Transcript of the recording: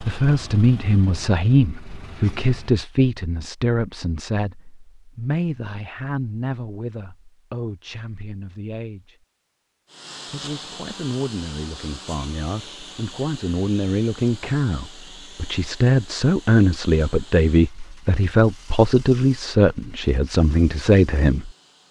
The first to meet him was Sahim, who kissed his feet in the stirrups and said, "May thy hand never wither, O champion of the age." It was quite an ordinary-looking farmyard, and quite an ordinary-looking cow, but she stared so earnestly up at Davy that he felt positively certain she had something to say to him.